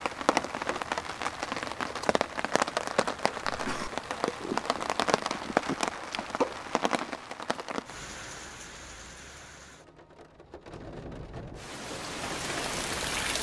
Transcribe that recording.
(no speech)